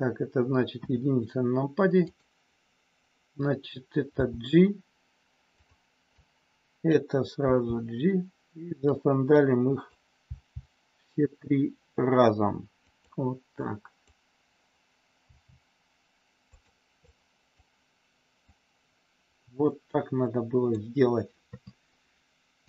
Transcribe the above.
Так, это значит единица на нампаде. Значит, это G. Это сразу G. И засандалим их все 3 разом. Вот так. Вот так надо было сделать.